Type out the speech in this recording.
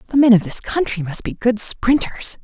The men of this country must be good sprinters.